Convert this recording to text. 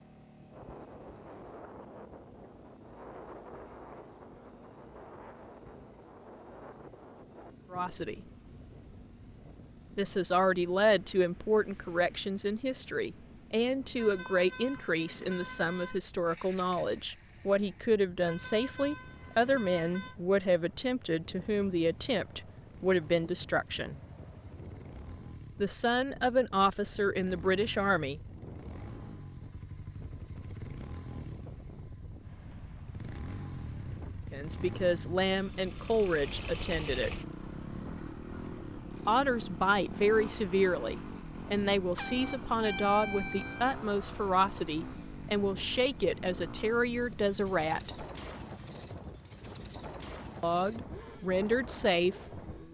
This has already led to important corrections in history, and to a great increase in the sum of historical knowledge. What he could have done safely, other men would have attempted to whom the attempt would have been destruction. The son of an officer in the British Army, because Lamb and Coleridge attended it. Otters bite very severely, and they will seize upon a dog with the utmost ferocity, and will shake it as a terrier does a rat. Rendered safe